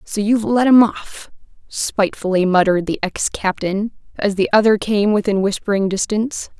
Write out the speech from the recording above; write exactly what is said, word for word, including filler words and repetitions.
So you've let him off," spitefully muttered the ex-captain, as the other came within whispering distance.